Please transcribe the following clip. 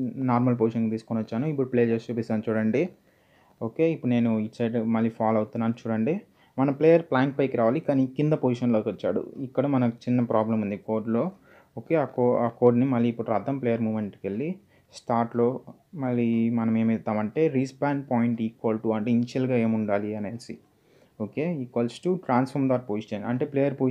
Normal పొజిషన్కి తీసుకొని వచ్చాను. ఇప్పుడు ప్లే చేసి చూపిస్తాను చూడండి. ఓకే, ఇప్పుడు నేను ఇటు సైడ్ మళ్ళీ ఫాలో అవుతున్నాను చూడండి. మన ప్లేయర్ ప్లాంక్ పైకి రావాలి, కానీ కింద పొజిషన్లోకి వచ్చాడు. ఇక్కడ మనకు చిన్న ప్రాబ్లం ఉంది కోడ్లో. ఓకే, ఆ కోడ్ని మళ్ళీ ఇప్పుడు రాద్దాం. ప్లేయర్ మూమెంట్కి వెళ్ళి స్టార్ట్లో మళ్ళీ మనం ఏమిస్తామంటే రీస్పాన్ పాయింట్ ఈక్వల్ టు అంటే ఇనిషియల్గా ఏముండాలి అనేసి. Okay, equals to transform that position అంటే ప్లేయర్